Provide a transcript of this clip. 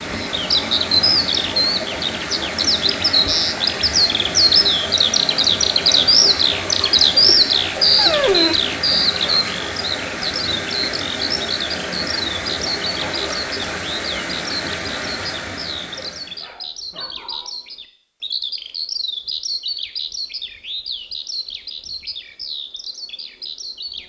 (no speech)